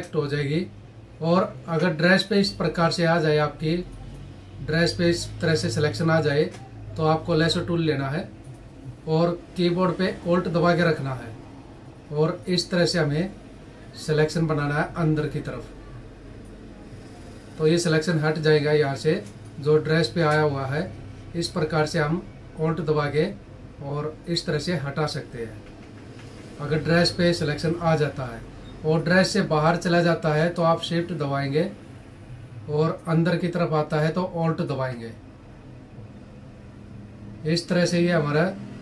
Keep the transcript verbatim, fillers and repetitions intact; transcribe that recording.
हो जाएगी। और अगर ड्रेस पे इस प्रकार से आ जाए, आपकी ड्रेस पे इस तरह से सिलेक्शन आ जाए तो आपको लेसो टूल लेना है और कीबोर्ड पे ऑल्ट दबा के रखना है और इस तरह से हमें सिलेक्शन बनाना है अंदर की तरफ। तो ये सिलेक्शन हट जाएगा यहाँ से, जो ड्रेस पे आया हुआ है। इस प्रकार से हम ऑल्ट दबा के और इस तरह से हटा सकते हैं अगर ड्रेस पे सिलेक्शन आ जाता है। और ड्रेस से बाहर चला जाता है तो आप शिफ्ट दबाएंगे और अंदर की तरफ आता है तो ऑल्ट दबाएंगे। इस तरह से ये हमारा